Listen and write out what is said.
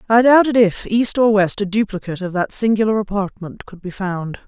I doubted if, east or west, a duplicate of that singular apartment could be found.